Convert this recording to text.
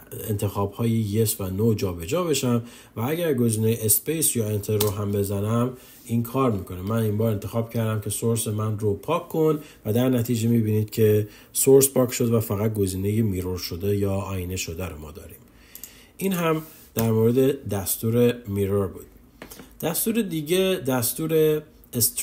انتخاب‌های یس و نو جابجا بشم و اگر گزینه اسپیس یا انتر رو هم بزنم این کار میکنه. من این بار انتخاب کردم که سورس من رو پاک کن و در نتیجه میبینید که سورس پاک شد و فقط گزینه میرور شده یا آینه شده رو ما داریم. این هم در مورد دستور میرور بود. دستور دیگه دستور